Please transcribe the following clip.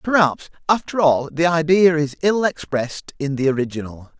Perhaps, after all, the idea is ill expressed in the original.